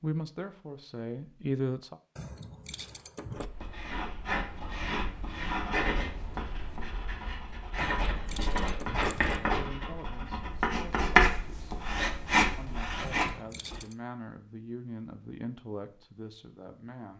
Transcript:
We must therefore say either the top. The manner of the union of the intellect to this or that man.